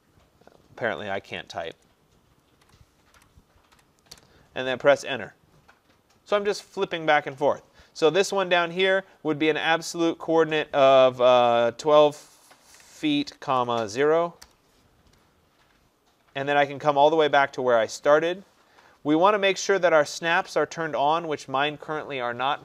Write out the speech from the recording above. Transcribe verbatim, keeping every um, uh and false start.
Apparently I can't type. And then press enter. So I'm just flipping back and forth. So this one down here would be an absolute coordinate of uh, twelve feet, comma, zero. And then I can come all the way back to where I started. We want to make sure that our snaps are turned on, which mine currently are not.